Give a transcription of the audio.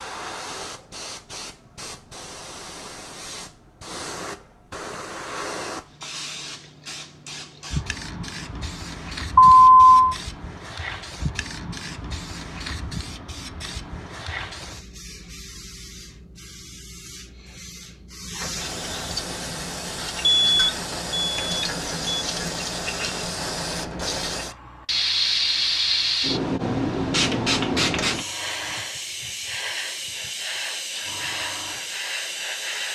(no speech)